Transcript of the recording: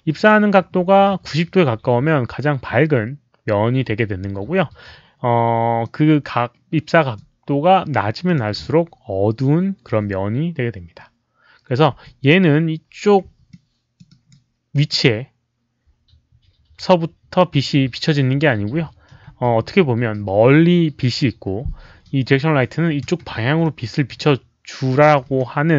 입사하는 각도가 90도에 가까우면 가장 밝은 면이 되게 되는 거고요. 그 입사 각도가 낮으면 낮을수록 어두운 그런 면이 되게 됩니다. 그래서 얘는 이쪽 위치에 서부터 빛이 비춰지는 게 아니고요. 어떻게 보면 멀리 빛이 있고 이 디렉션 라이트는 이쪽 방향으로 빛을 비춰주라고 하는